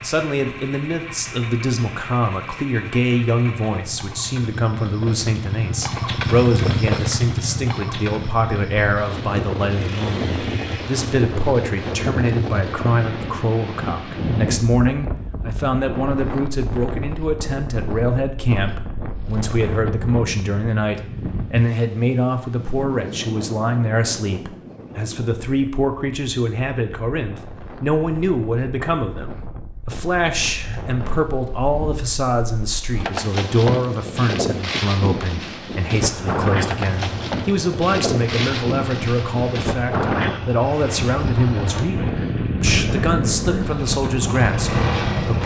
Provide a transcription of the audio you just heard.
Suddenly, in the midst of the dismal calm, a clear, gay, young voice, which seemed to come from the Rue Saint-Denis, rose and began to sing distinctly to the old popular air of "By the Light of the Moon." This bit of poetry terminated by a cry like the crow of a cock. Next morning, I found that one of the brutes had broken into a tent at Railhead Camp, whence we had heard the commotion during the night, and had made off with the poor wretch who was lying there asleep. As for the 3 poor creatures who inhabited Corinthe, no one knew what had become of them. A flash empurpled all the facades in the street, as though the door of a furnace had been flung open and hastily closed again. He was obliged to make a mental effort to recall the fact that all that surrounded him was real. The gun slipped from the soldier's grasp.